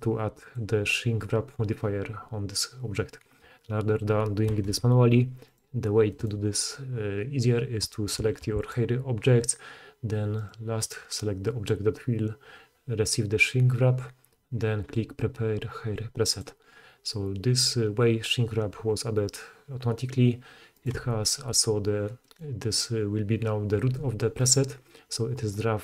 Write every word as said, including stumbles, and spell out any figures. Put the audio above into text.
to add the shrink wrap modifier on this object. Rather than doing this manually, the way to do this uh, easier is to select your hair objects, then last select the object that will receive the shrink wrap, then click prepare hair preset. So this uh, way shrink wrap was added automatically. It has also the this uh, will be now the root of the preset, so it is draft